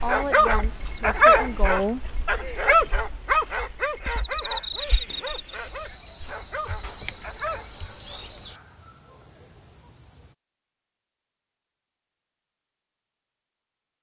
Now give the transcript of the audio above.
all at once to a certain goal.